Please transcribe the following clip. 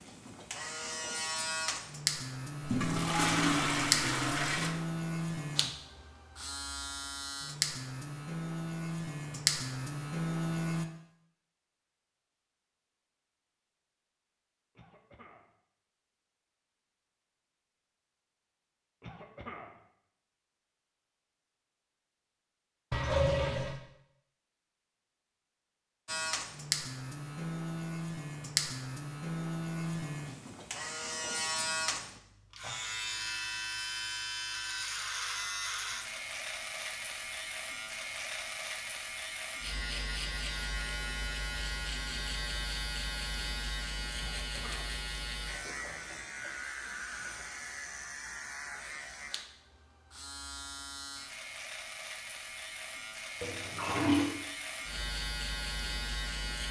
(no speech)